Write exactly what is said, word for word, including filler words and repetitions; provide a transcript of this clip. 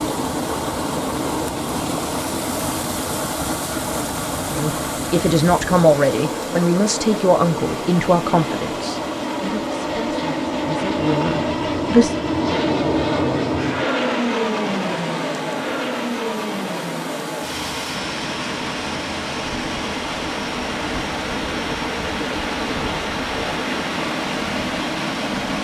If it has not come already, then we must take your uncle into our confidence. This...